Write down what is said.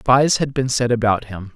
Spies had been set about him.